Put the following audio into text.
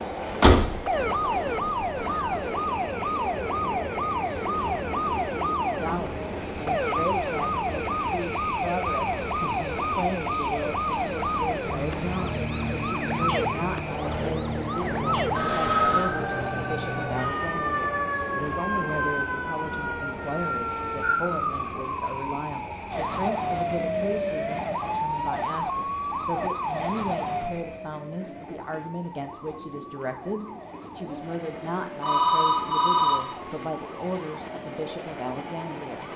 It is only where there is intelligence inquiry that full inquiries are reliable. The strength of a given criticism is determined by asking, does it in any way impair the soundness of the argument against which it is directed? She was murdered not by a crazed individual, but by the orders of the Bishop of Alexandria.